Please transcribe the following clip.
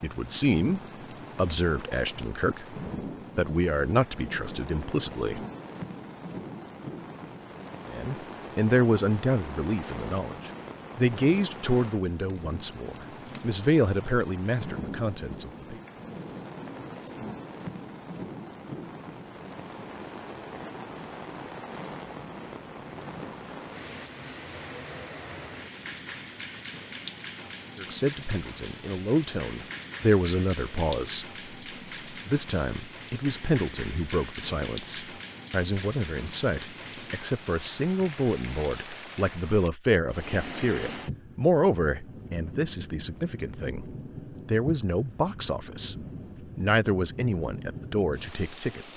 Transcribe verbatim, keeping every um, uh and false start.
"It would seem," observed Ashton-Kirk, "that we are not to be trusted implicitly." And, and there was undoubted relief in the knowledge. They gazed toward the window once more. Miss Vale had apparently mastered the contents of the paper. Kirk said to Pendleton in a low tone. There was another pause. This time, it was Pendleton who broke the silence, prizing whatever in sight, except for a single bulletin board, like the bill of fare of a cafeteria. Moreover, and this is the significant thing, there was no box office. Neither was anyone at the door to take tickets.